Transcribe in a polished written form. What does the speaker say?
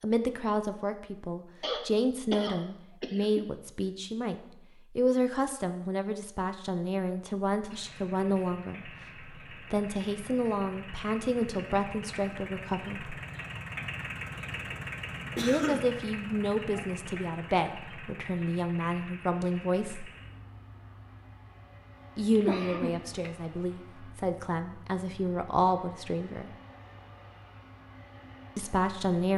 Amid the crowds of workpeople, Jane Snowdon made what speed she might. It was her custom, whenever dispatched on an errand, to run till she could run no longer, then to hasten along, panting until breath and strength were recovered. "You look as if you'd no business to be out of bed," returned the young man in a grumbling voice. "You know your way upstairs, I believe," said Clem, as if he were all but a stranger. Dispatched on an errand,